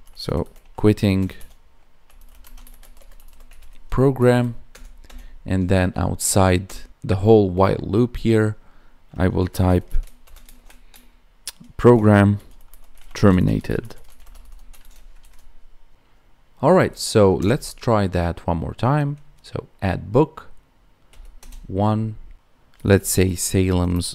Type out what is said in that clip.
So quitting program, and then outside the whole while loop here, I will type program terminated. All right, so let's try that one more time. So add book 1, let's say Salem's